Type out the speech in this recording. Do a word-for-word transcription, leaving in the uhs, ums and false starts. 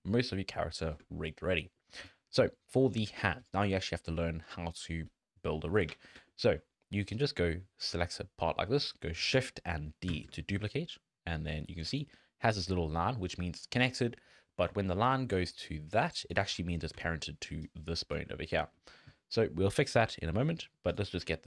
most of your character rigged ready. So for the hat, now you actually have to learn how to build a rig. So you can just go select a part like this, go Shift and D to duplicate, and then you can see it has this little line, which means it's connected. But when the line goes to that, it actually means it's parented to this bone over here. So we'll fix that in a moment, but let's just get